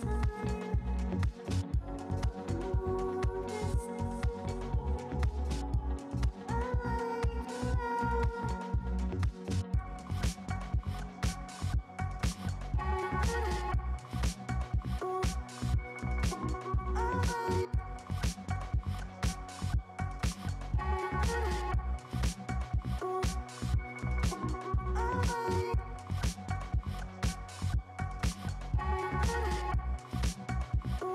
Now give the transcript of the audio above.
(no speech)